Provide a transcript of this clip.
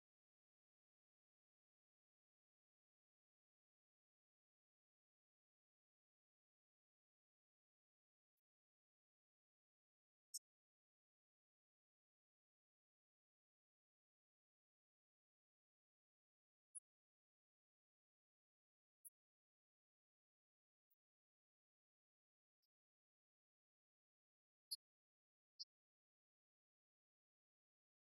(no speech)